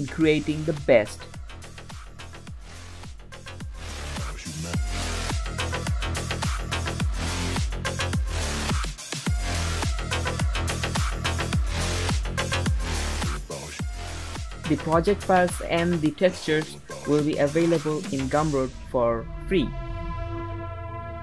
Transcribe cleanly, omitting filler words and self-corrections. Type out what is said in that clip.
in creating the best. The project files and the textures will be available in Gumroad for free.